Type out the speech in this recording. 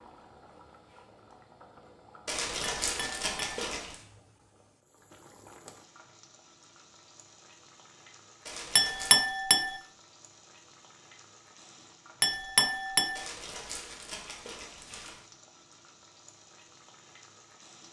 (no speech)